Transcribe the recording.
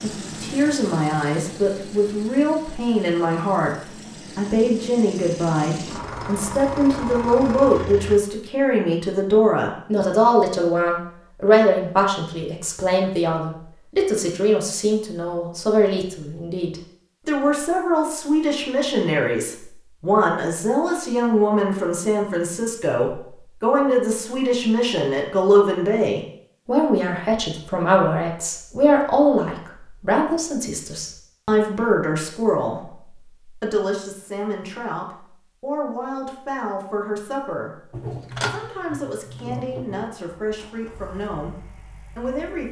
with tears in my eyes, but with real pain in my heart, I bade Ginny goodbye and stepped into the low boat which was to carry me to the Dora. Not at all, little one, rather impatiently exclaimed the other. Little Citrinus seemed to know so very little indeed. There were several Swedish missionaries, one a zealous young woman from San Francisco, going to the Swedish mission at Golovin Bay. When we are hatched from our eggs, we are all alike, brothers and sisters. Live bird or squirrel, a delicious salmon trout, or wild fowl for her supper. Sometimes it was candy, nuts, or fresh fruit from Nome, and with every